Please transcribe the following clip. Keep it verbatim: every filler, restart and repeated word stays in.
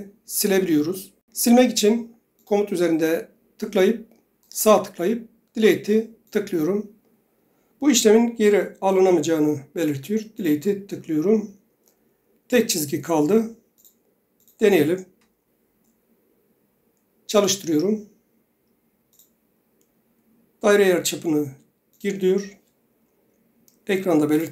silebiliyoruz. Silmek için komut üzerinde tıklayıp sağ tıklayıp delete'i tıklıyorum. Bu işlemin geri alınamayacağını belirtiyor. Delete'i tıklıyorum. Tek çizgi kaldı. Deneyelim. Çalıştırıyorum. Daire yarıçapını gir diyor. Ekranda belirtiyor.